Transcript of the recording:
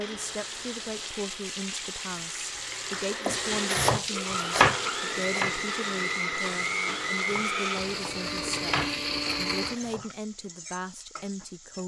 Lady stepped through the great portal into the palace. The gate was formed of flashing wings, that bird repeatedly from prayer, and the wings were laid as little steps, and the little maiden entered the vast, empty, cold